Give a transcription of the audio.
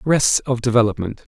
Risks of development.